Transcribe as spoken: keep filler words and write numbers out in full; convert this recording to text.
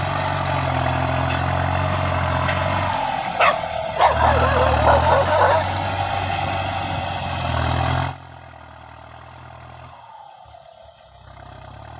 (no speech)